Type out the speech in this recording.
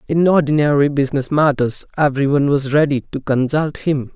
In ordinary business matters, everyone was ready to consult him.